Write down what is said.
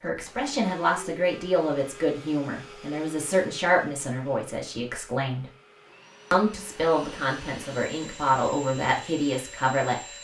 Her expression had lost a great deal of its good humor, and there was a certain sharpness in her voice as she exclaimed, "Come to spill the contents of her ink bottle over that hideous coverlet.